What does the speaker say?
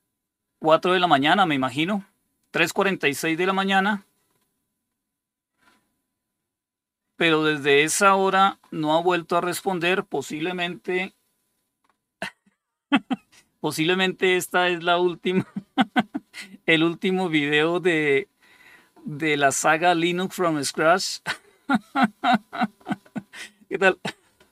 4 de la mañana, me imagino. 3:46 de la mañana. Pero desde esa hora no ha vuelto a responder. Posiblemente esta es la última, el último video de la saga Linux from Scratch. ¿Qué tal?